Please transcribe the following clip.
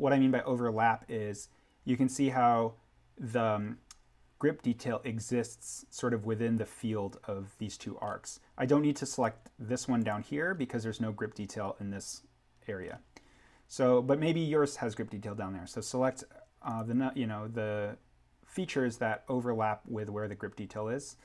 what I mean by overlap is you can see how the grip detail exists sort of within the field of these two arcs. I don't need to select this one down here because there's no grip detail in this area. So, but maybe yours has grip detail down there. So select the features that overlap with where the grip detail is.